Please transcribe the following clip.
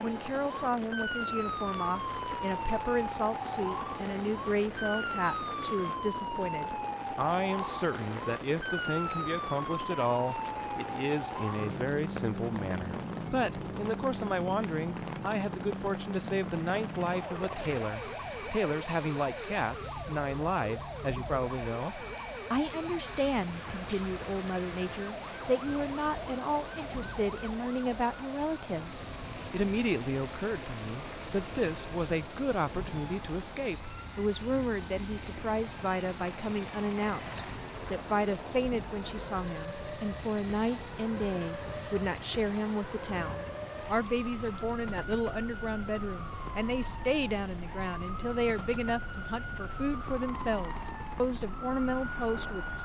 When Carol saw him with his uniform off, in a pepper-and-salt suit and a new gray felt hat, she was disappointed. I am certain that if the thing can be accomplished at all, it is in a very simple manner. But in the course of my wanderings, I had the good fortune to save the 9th life of a tailor. Tailors having, like cats, 9 lives, as you probably know. I understand, continued Old Mother Nature, that you are not at all interested in learning about your relatives. It immediately occurred to me that this was a good opportunity to escape. It was rumored that he surprised Vida by coming unannounced, that Vida fainted when she saw him, and for a night and day would not share him with the town. Our babies are born in that little underground bedroom, and they stay down in the ground until they are big enough to hunt for food for themselves. Of ornamental posts with